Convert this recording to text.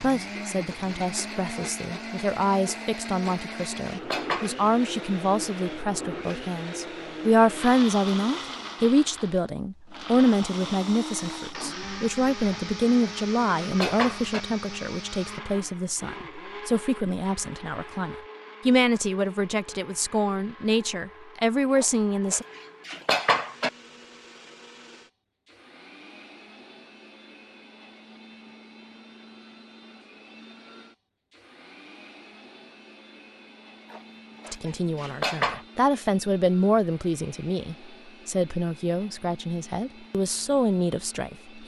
"But," said the Countess breathlessly, with her eyes fixed on Monte Cristo, whose arm she convulsively pressed with both hands, "we are friends, are we not?" They reached the building, ornamented with magnificent fruits, which ripen at the beginning of July in the artificial temperature which takes the place of the sun, so frequently absent in our climate. Humanity would have rejected it with scorn, nature, everywhere singing in the to continue on our journey. "That offense would have been more than pleasing to me," said Pinocchio, scratching his head. He was so in need of strength.